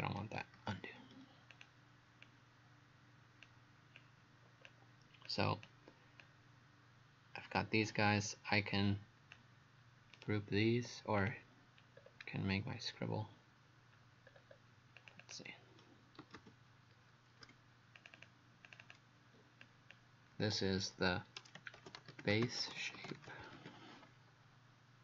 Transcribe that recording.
I don't want that. Undo. So I've got these guys. I can group these, or can make my scribble. Let's see. This is the base shape.